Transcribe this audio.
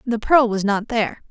The pearl was not there.